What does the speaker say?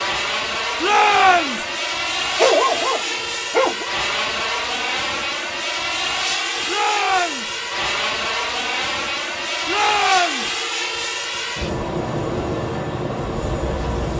Lance! Lance! Lance!